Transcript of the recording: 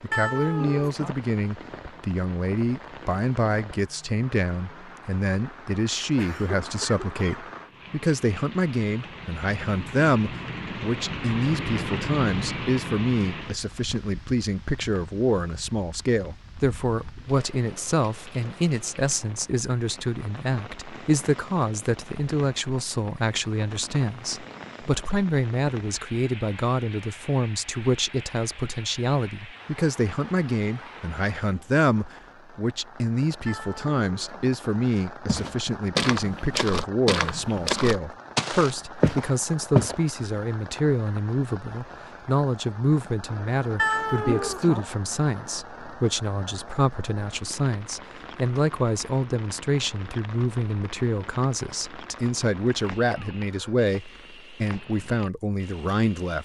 The cavalier kneels at the beginning, the young lady by and by gets tamed down, and then it is she who has to supplicate. Because they hunt my game, and I hunt them, which in these peaceful times is for me a sufficiently pleasing picture of war on a small scale. Therefore, what in itself and in its essence is understood in act is the cause that the intellectual soul actually understands. But primary matter was created by God under the forms to which it has potentiality. Because they hunt my game, and I hunt them, which in these peaceful times is for me a sufficiently pleasing picture of war on a small scale. First, because since those species are immaterial and immovable, knowledge of movement and matter would be excluded from science, which knowledge is proper to natural science, and likewise all demonstration through moving and material causes. Inside which a rat had made his way, and we found only the rind left.